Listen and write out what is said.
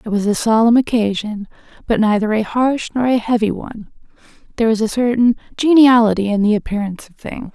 It was a solemn occasion, but neither a harsh nor a heavy one. There was a certain geniality in the appearance of things.